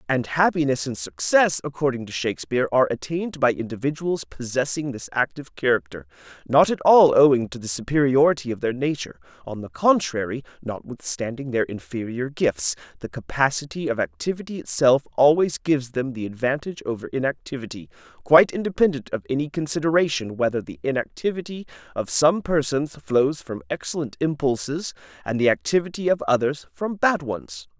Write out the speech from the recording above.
And happiness and success, according to Shakespeare, are attained by individuals possessing this active character, not at all owing to the superiority of their nature. On the contrary, notwithstanding their inferior gifts, the capacity of activity itself always gives them the advantage over inactivity, quite independent of any consideration whether the inactivity of some persons flows from excellent impulses, and the activity of others from bad ones.